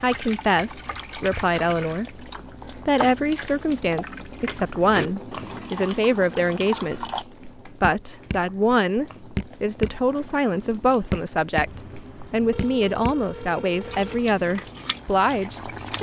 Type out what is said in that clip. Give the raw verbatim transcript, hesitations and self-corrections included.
"I confess," replied Elinor, "that every circumstance, except one, is in favour of their engagement; but that one is the total silence of both on the subject, and with me it almost outweighs every other. Obliged."